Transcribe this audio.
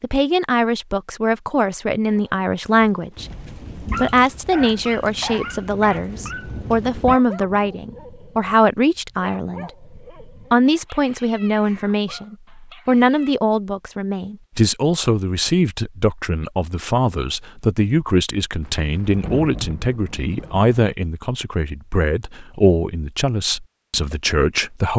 The pagan Irish books were of course written in the Irish language, but as to the nature or shapes of the letters, or the form of the writing, or how it reached Ireland, on these points we have no information, for none of the old books remain. It is also the received doctrine of the Fathers that the Eucharist is contained in all its integrity either in the consecrated bread or in the chalice of the Church, the